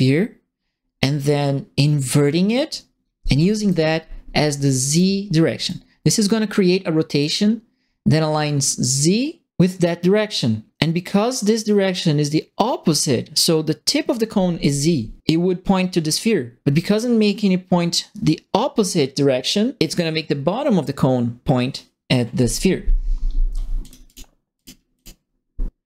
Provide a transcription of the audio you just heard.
here and then inverting it and using that as the Z direction. This is going to create a rotation that aligns Z with that direction. And because this direction is the opposite, so the tip of the cone is Z, it would point to the sphere. But because I'm making it point the opposite direction, it's going to make the bottom of the cone point at the sphere.